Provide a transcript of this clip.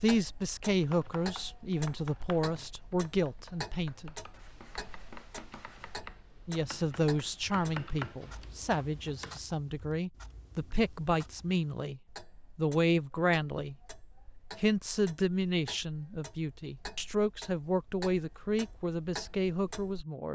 These Biscay hookers, even to the poorest, were gilt and painted. Yes, of those charming people, savages to some degree. The pick bites meanly, the wave grandly, hints a diminution of beauty. Strokes have worked away the creek where the Biscay hooker was moored.